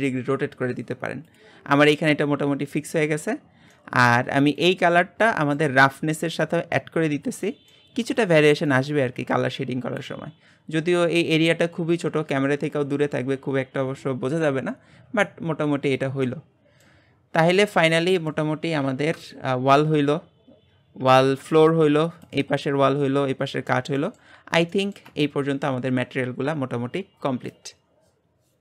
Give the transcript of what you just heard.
Degree rotate করে দিতে পারেন। আমার এইখানে এটা মোটামুটি ফিক্স হয়ে গেছে। আর আমি এই কালারটা আমাদের রাফনেসের সাথে অ্যাড করে দিতেছি, কিছুটা ভ্যারিয়েশন আসবে আর কি কালার শেডিং করার সময়। যদিও এই এরিয়াটা খুবই ছোট, ক্যামেরা থেকেও দূরে থাকবে, খুব একটা অবশ্য বোঝা যাবে না, বাট মোটামুটি এটা হইল। তাহলে ফাইনালি মোটামুটি আমাদের ওয়াল হইল, ওয়াল ফ্লোর হইল, এই পাশের ওয়াল হইল, এই পাশের কাঠ হইল। আই থিঙ্ক এই পর্যন্ত আমাদের ম্যাটেরিয়ালগুলো মোটামুটি কমপ্লিট।